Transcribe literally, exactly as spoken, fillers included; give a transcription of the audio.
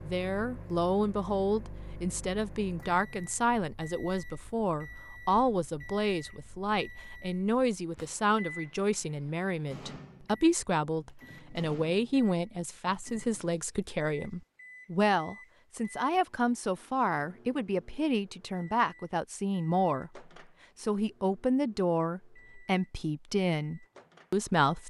There, lo and behold, instead of being dark and silent as it was before, all was ablaze with light and noisy with the sound of rejoicing and merriment. Up he scrabbled, and away he went as fast as his legs could carry him. "Well, since I have come so far, it would be a pity to turn back without seeing more." So he opened the door and peeped in. His mouth